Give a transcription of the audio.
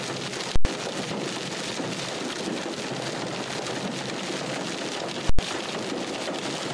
(no speech)